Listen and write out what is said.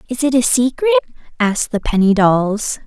Is it a secret? Asked the penny dolls.